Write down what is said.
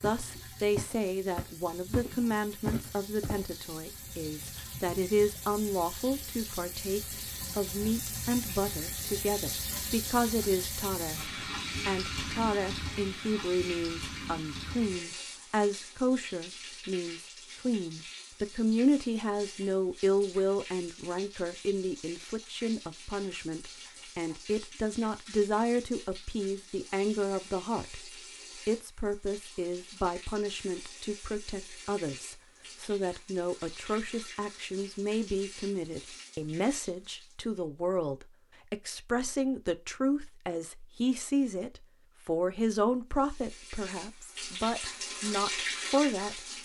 Thus they say that one of the commandments of the Pentateuch is that it is unlawful to partake of meat and butter together, because it is tareh, and tareh in Hebrew means unclean, as kosher means clean. The community has no ill will and rancor in the infliction of punishment, and it does not desire to appease the anger of the heart. Its purpose is by punishment to protect others, so that no atrocious actions may be committed. A message to the world, expressing the truth as he sees it, for his own profit perhaps, but not for that